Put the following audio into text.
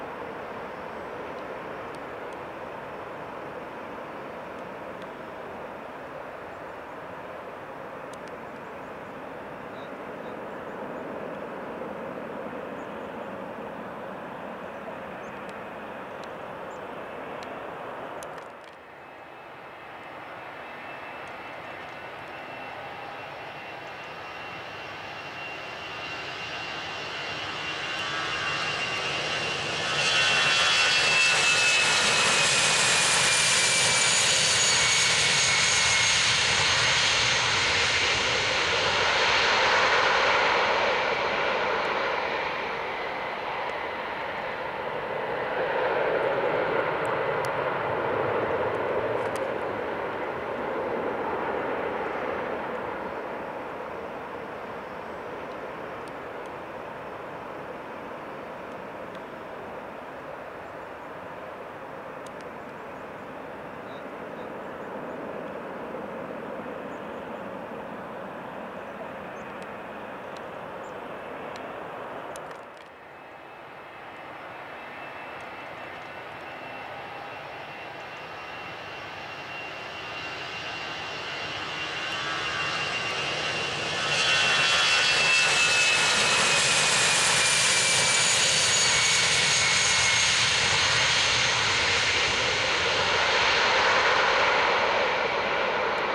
(no speech)